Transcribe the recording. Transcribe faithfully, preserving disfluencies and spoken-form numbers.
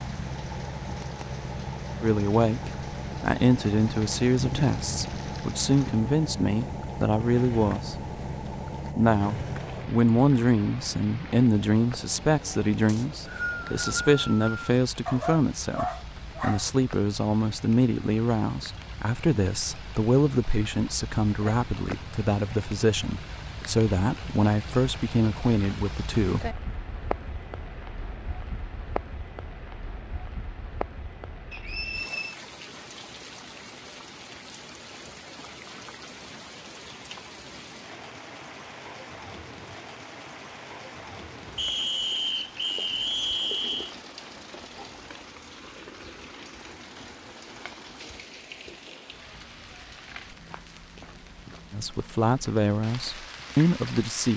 Really awake, I entered into a series of tests which soon convinced me that I really was. Now, when one dreams, and in the dream suspects that he dreams, his suspicion never fails to confirm itself, and the sleeper is almost immediately aroused. After this, the will of the patient succumbed rapidly to that of the physician, so that, when I first became acquainted with the two, with flats of arrows, one of the deceased